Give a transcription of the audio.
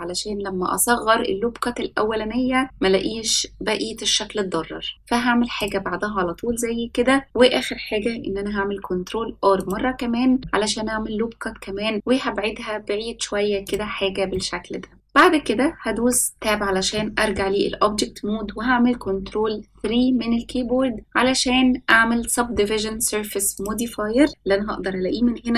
علشان لما اصغر اللوب كات الاولانيه ملاقيش بقيه الشكل اتضرر. فهعمل حاجه بعدها على طول زي كده. واخر حاجه ان انا هعمل كنترول ار مره كمان علشان اعمل لوب كات كمان، وهبعدها بعيد شويه كده حاجه بالشكل ده. بعد كده هدوس تاب علشان ارجع للأوبجكت مود، وهعمل كنترول 3 من الكيبورد علشان اعمل subdivision surface modifier اللي انا هقدر الاقيه من هنا